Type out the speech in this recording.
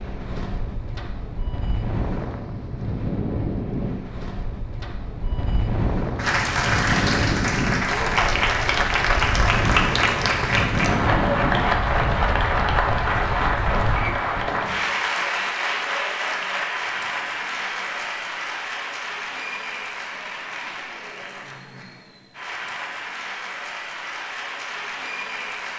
(no speech)